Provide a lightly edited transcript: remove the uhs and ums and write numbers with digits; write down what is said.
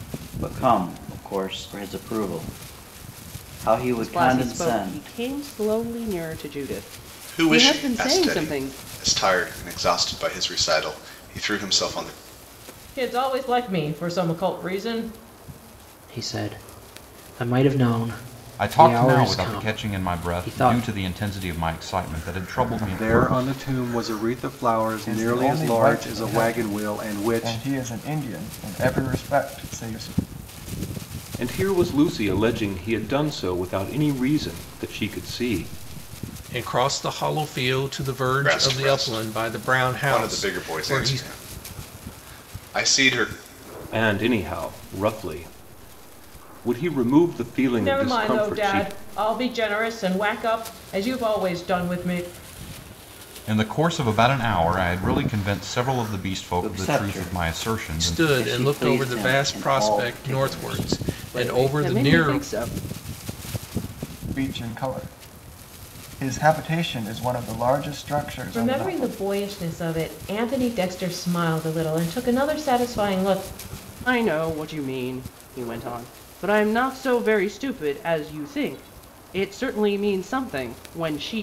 but come, of course, for his approval. How he would condescend. He came slowly nearer to Judith. Who is she? He has been saying something. As tired and exhausted by his recital, he threw himself on the... Kids always like me for some occult reason, he said. I might have known. I talked now without the catching in my breath due to the intensity of my excitement that had troubled me. There on the tomb was a wreath of flowers nearly as large as a wagon wheel, and which... And he is an Indian in every respect, says he. And here was Lucy alleging he had done so without any reason that she could see. And crossed the hollow field to the verge of the upland by the brown house. One of the bigger boys answered him. I seed her. And anyhow, roughly, would he remove the feeling of discomfort? Never mind, though, Dad. I'll be generous and whack up, as you've always done with me. In the course of about an hour, I had really convinced several of the beast folk of the truth of my assertions. Stood and looked over the vast prospect northwards, and over the nearer beach in color. His habitation is one of the largest structures. Remembering the boyishness of it, Anthony Dexter smiled a little and took another satisfying look. I know what you mean, he went on, but I am not so very stupid as you think. It certainly means something when she